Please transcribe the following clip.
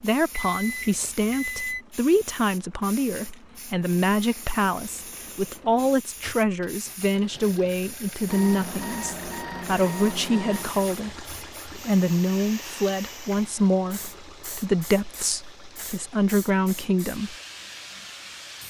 Thereupon he stamped 3 times upon the earth, and the magic palace, with all its treasures, vanished away into the nothingness out of which he had called it, and the gnome fled once more to the depths of his underground kingdom.